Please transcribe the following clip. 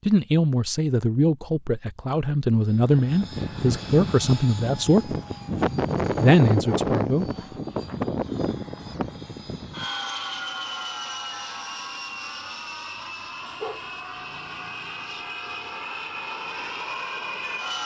Didn't Aylmore say that the real culprit at Cloudhampton was another man, his clerk or something of that sort? Then, answered Spargo,